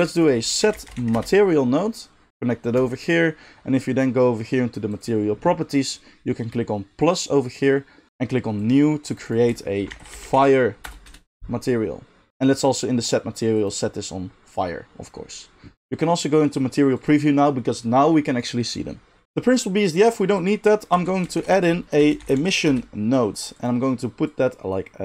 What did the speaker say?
Let's do a set material node, connect that over here. And if you then go over here into the material properties, you can click on plus over here and click on new to create a fire material. And let's also in the set material set this on fire, of course. You can also go into material preview now, because now we can actually see them. The principal BSDF, we don't need that. I'm going to add in a emission node, and I'm going to put that like